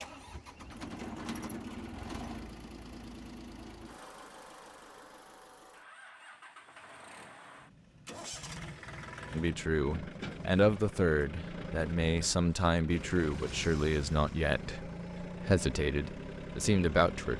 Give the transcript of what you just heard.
Be true, and of the third, that may sometime be true, but surely is not yet. Hesitated, seemed about to